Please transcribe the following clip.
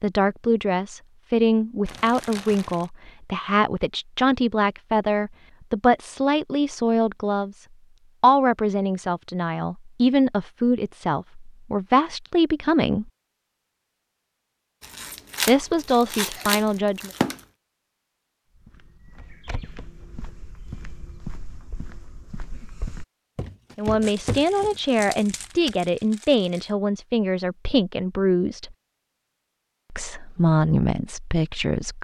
the dark blue dress, fitting without a wrinkle, the hat with its jaunty black feather, the but slightly soiled gloves, all representing self-denial, even of food itself, were vastly becoming. This was Dulcie's final judgment. And one may stand on a chair and dig at it in vain until one's fingers are pink and bruised. Monuments, pictures,